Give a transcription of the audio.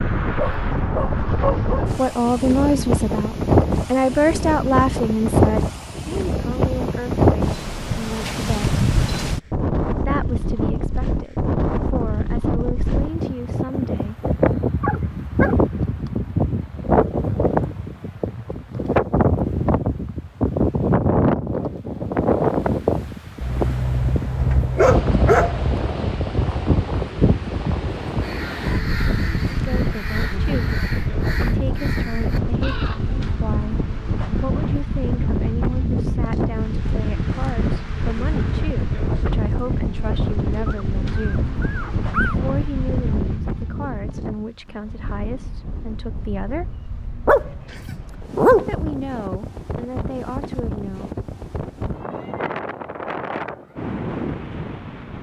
what all the noise was about, and I burst out laughing and said, "Only an earthquake," and went to bed. That was to be expected, for, as I will explain to you someday, which counted highest and took the other? That we know, and that they ought to have known.